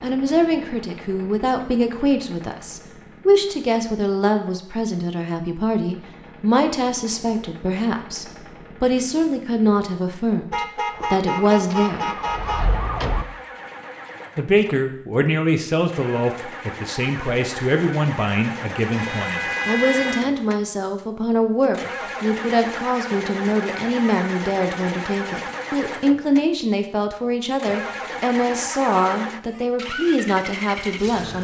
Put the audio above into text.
An observing critic who, without being acquainted with us, wished to guess whether love was present at our happy party, might have suspected, perhaps, but he certainly could not have affirmed, that it was there. The baker ordinarily sells the loaf at the same price to everyone buying a given quantity. I was intent myself upon a work which would have caused me to murder any man who dared to undertake it. The inclination they felt for each other, and I saw that they were pleased not to have to blush on